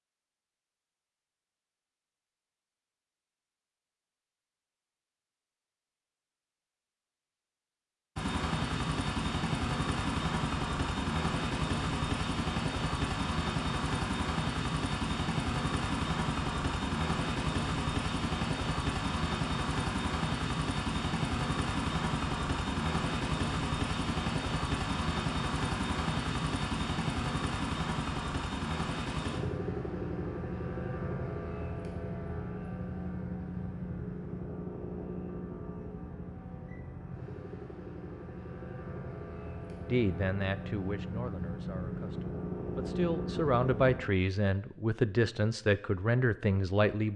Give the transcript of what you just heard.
Than that to which northerners are accustomed, but still surrounded by trees and with a distance that could render things lightly